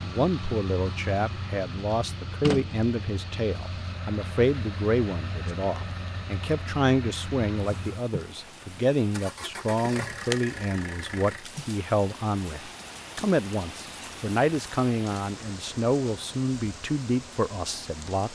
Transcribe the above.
One poor little chap had lost the curly end of his tail. I'm afraid the gray one bit it off, and kept trying to swing like the others, forgetting that the strong, curly end was what he held on with. "Come at once, for night is coming on, and the snow will soon be too deep for us," said Blot.